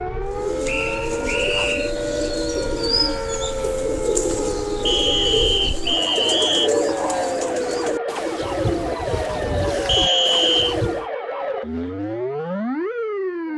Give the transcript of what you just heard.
(no speech)